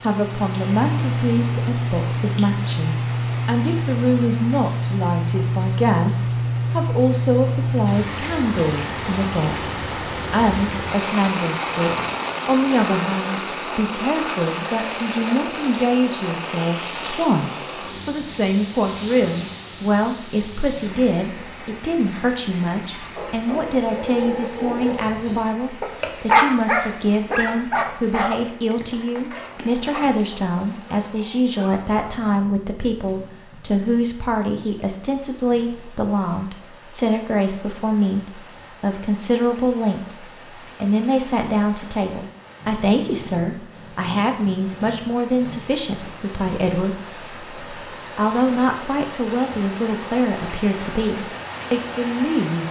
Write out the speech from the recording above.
Have upon the mantelpiece a box of matches, and if the room is not lighted by gas, have also a supply of candle in a box and a candlestick. On the other hand, be careful that you do not engage yourself twice for the same quadrille. Well, if Pussy did, it didn't hurt you much. And what did I tell you this morning out of the Bible? That you must forgive them who behave ill to you? Mr. Heatherstone, as was usual at that time with the people to whose party he ostensibly belonged, said a grace before meat, of considerable length, and then they sat down to table. "I thank you, sir. I have means much more than sufficient," replied Edward, although not quite so wealthy as little Clara appeared to be. "I believe